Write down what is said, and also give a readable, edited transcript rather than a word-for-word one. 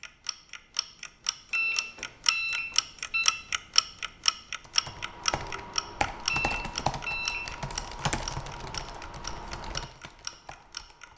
(no speech)